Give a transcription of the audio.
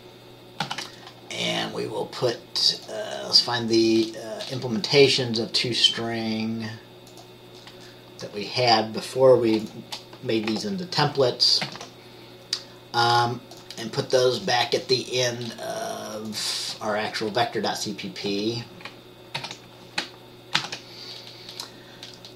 And we will put, let's find the implementations of toString that we had before we made these into templates, and put those back at the end of our actual vector.cpp.